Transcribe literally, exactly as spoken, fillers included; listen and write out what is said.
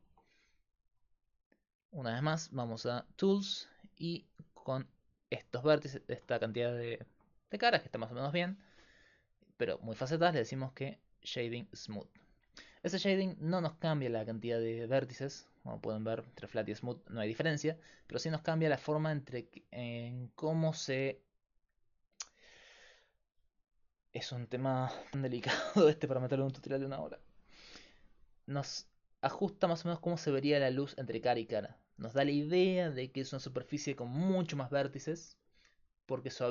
Una vez más vamos a Tools y con estos vértices, esta cantidad de, de caras que está más o menos bien, pero muy facetas, le decimos que Shading Smooth. Ese shading no nos cambia la cantidad de vértices, como pueden ver entre flat y smooth no hay diferencia, pero sí nos cambia la forma entre en cómo se... Es un tema tan delicado este para meterlo en un tutorial de una hora. Nos ajusta más o menos cómo se vería la luz entre cara y cara. Nos da la idea de que es una superficie con mucho más vértices, porque su